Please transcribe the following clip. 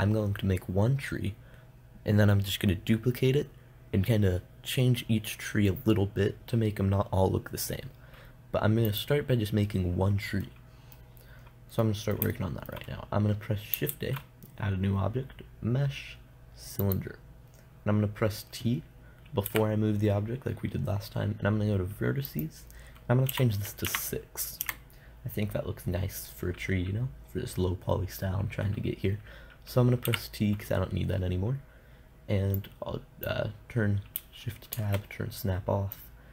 I'm going to make one tree, and then I'm just going to duplicate it and kind of change each tree a little bit to make them not all look the same. But I'm going to start by just making one tree. So I'm going to start working on that right now. I'm going to press Shift A, add a new object, Mesh Cylinder. And I'm going to press T before I move the object like we did last time, and I'm going to go to Vertices. I'm going to change this to 6. I think that looks nice for a tree, you know, for this low poly style I'm trying to get here. So I'm going to press T because I don't need that anymore. And I'll turn Shift Tab, turn Snap off,